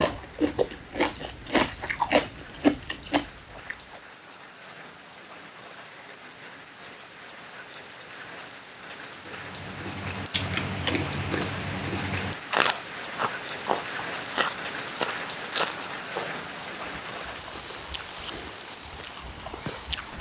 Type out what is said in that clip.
(no speech)